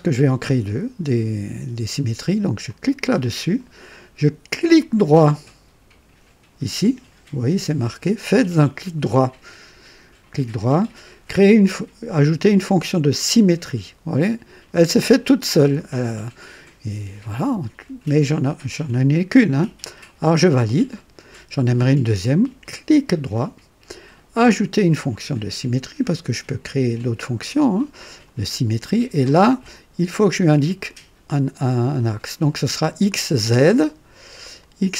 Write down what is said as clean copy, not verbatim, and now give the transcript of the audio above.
Je vais en créer deux, des symétries. Donc je clique là-dessus, je clique droit ici. Vous voyez, c'est marqué. Faites un clic droit. Clic droit. Ajouter une fonction de symétrie. Vous voyez, elle se fait toute seule. Et voilà. Mais j'en ai qu'une. Hein. Alors je valide. J'en aimerais une deuxième. Clic droit. Ajouter une fonction de symétrie, parce que je peux créer d'autres fonctions de symétrie. Et là, il faut que je lui indique un axe. Donc ce sera XZ.